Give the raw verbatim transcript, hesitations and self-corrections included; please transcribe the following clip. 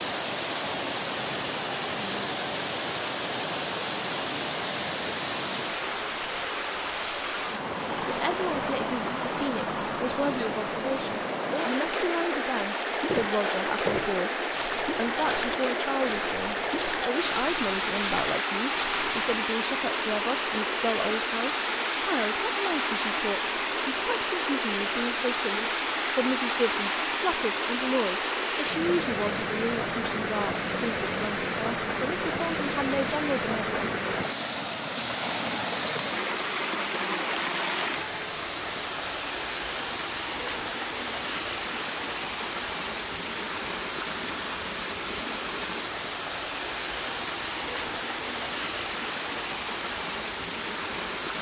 Everyone connected to Phoenix was worthy of observation, and nothing long began, said Roger after a pause. And that until a child was born. I wish I'd money to run about like you, instead of being shut up forever in this dull old house. Child, what nonsense you talk. You quite confuse me with being so silly, said Missus Gibson, flattered and annoyed, as she usually was with the young recruiting guard simple to run to her, but Missus Thornton had no general benevolence.